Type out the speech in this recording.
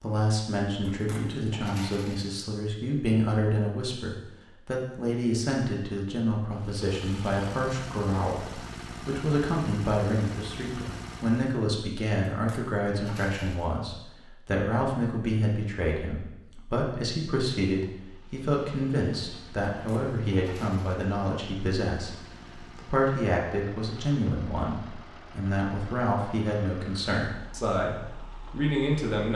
The last mentioned tribute to the charms of Mrs. Sliderskew being uttered in a whisper, that lady assented to the general proposition by a harsh growl, which was accompanied by a ring at the street door. When Nicholas began, Arthur Gride's impression was that Ralph Nickleby had betrayed him, but as he proceeded, he felt convinced that, however he had come by the knowledge he possessed, the part he acted was a genuine one, and that with Ralph he had no concern. Sigh, reading into them